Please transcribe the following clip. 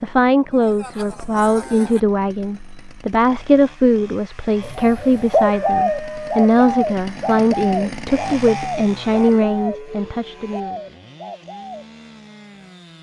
The fine clothes were plowed into the wagon. The basket of food was placed carefully beside them, and Nausicaa climbed in, took the whip and shining reins, and touched the mule.